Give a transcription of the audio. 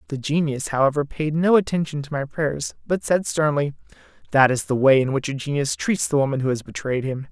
The genius, however, paid no attention to my prayers, but said sternly, "That is the way in which a genius treats the woman who has betrayed him.